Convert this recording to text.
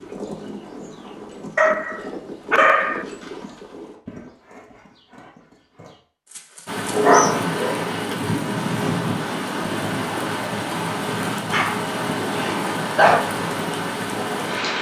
(no speech)